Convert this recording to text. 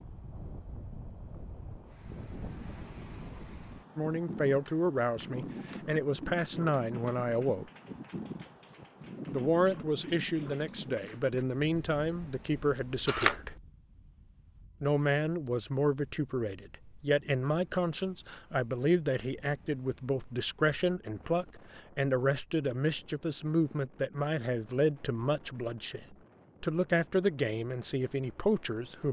Morning failed to arouse me, and it was past 9 when I awoke. The warrant was issued the next day, but in the meantime the keeper had disappeared. No man was more vituperated, yet in my conscience I believed that he acted with both discretion and pluck, and arrested a mischievous movement that might have led to much bloodshed, to look after the game and see if any poachers who